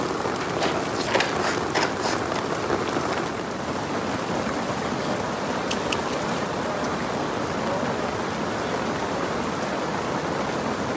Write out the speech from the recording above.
(no speech)